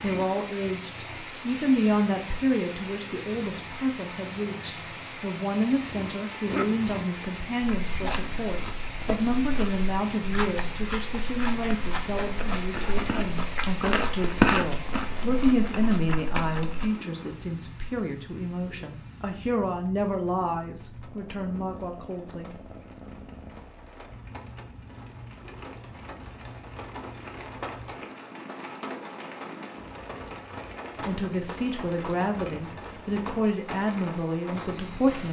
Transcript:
have all aged, even beyond that period to which the oldest persons had reached. The one in the center, who leaned on his companions for support, had numbered an amount of years to which the human race is seldom permitted to attain. Uncle stood still, looking his enemy in the eye with features that seemed superior to emotion. "A Huron never lies," returned Magua coldly. And took a seat with a gravity that accorded admirably with the deportment